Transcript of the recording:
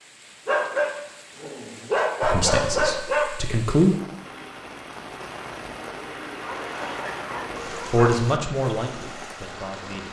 circumstances. To conclude, for it is much more likely that God made